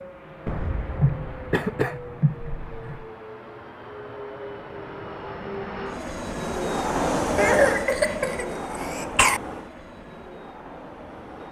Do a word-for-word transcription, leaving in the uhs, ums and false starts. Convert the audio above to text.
(no speech)